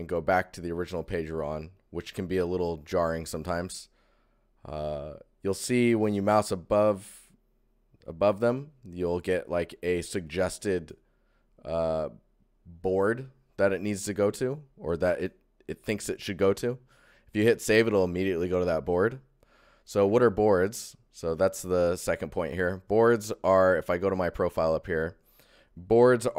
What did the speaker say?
and go back to the original page you're on, which can be a little jarring sometimes. You'll see when you mouse above them, you'll get like a suggested board that it needs to go to, or that it thinks it should go to. If you hit save, it'll immediately go to that board. So what are boards? So that's the second point here. Boards are, if I go to my profile up here, boards